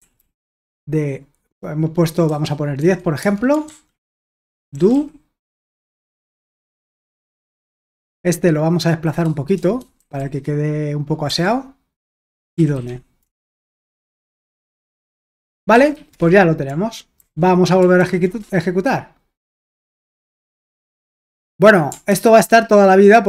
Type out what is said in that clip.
de, hemos puesto, vamos a poner 10 por ejemplo, do, este lo vamos a desplazar un poquito para que quede un poco aseado y done. Vale, pues ya lo tenemos. Vamos a volver a ejecutar. Bueno, esto va a estar toda la vida